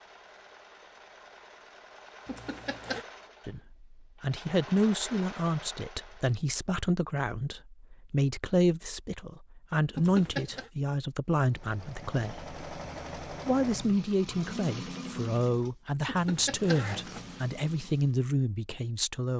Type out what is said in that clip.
And he had no sooner answered it than he spat on the ground, made clay of the spittle, and anointed the eyes of the blind man with the clay. While this mediating clay fro, and the hands turned, and everything in the room became still